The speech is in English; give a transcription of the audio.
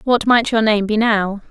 What might your name be now?